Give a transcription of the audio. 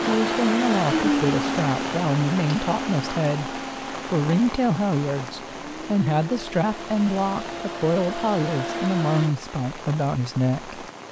Close the lock and put a strap down the main topmast head for ringtail halyards, and had the strap and lock of coiled halyards in a marline spout about his neck.